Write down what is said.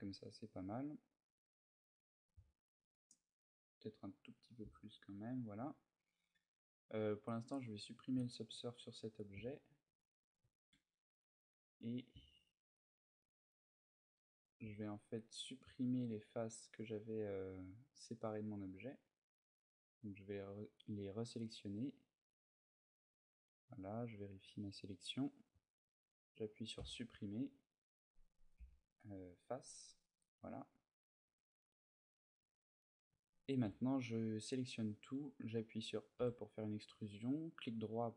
Comme ça, c'est pas mal. Peut-être un tout petit peu plus quand même, voilà. Pour l'instant, je vais supprimer le subsurf sur cet objet. Et je vais en fait supprimer les faces que j'avais séparées de mon objet. Donc je vais les resélectionner. Voilà, je vérifie ma sélection. J'appuie sur supprimer. Face. Voilà. Et maintenant je sélectionne tout, j'appuie sur E pour faire une extrusion, clic droit